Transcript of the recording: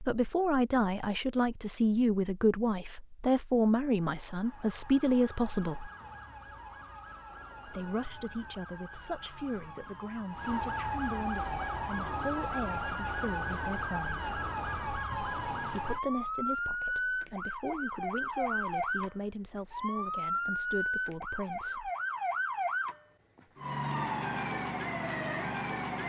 But before I die, I should like to see you with a good wife. Therefore marry my son as speedily as possible." They rushed at each other with such fury that the ground seemed to tremble under them, and the whole air to be filled with their cries. He put the nest in his pocket, and before you could wink your eyelid he had made himself small again and stood before the prince.